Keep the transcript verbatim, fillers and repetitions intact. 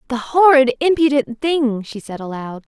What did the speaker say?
"The horrid, impudent thing!" she said aloud.